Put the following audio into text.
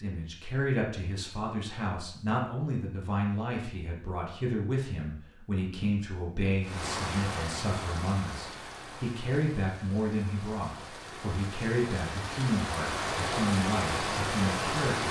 image carried up to his Father's house not only the divine life he had brought hither with him when he came to obey and submit and suffer among us, he carried back more than he brought, for he carried back a human heart, a human life, a human character,